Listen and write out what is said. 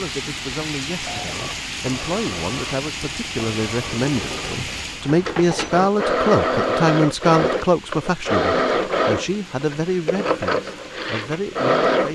if it was only yesterday, employing one that I was particularly recommended to make me a scarlet cloak at the time when scarlet cloaks were fashionable, and she had a very red face, a very red face.